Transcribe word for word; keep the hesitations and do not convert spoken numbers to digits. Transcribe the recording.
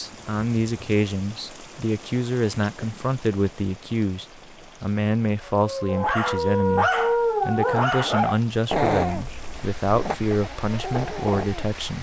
On these occasions, the accuser is not confronted with the accused. A man may falsely impeach his enemy, and accomplish an unjust revenge, without fear of punishment or detection.